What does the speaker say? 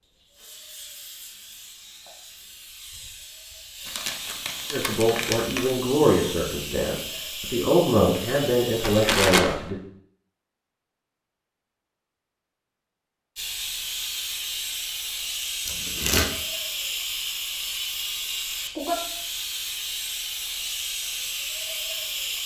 What even glorious circumstance, the old monk had been intellectual enough to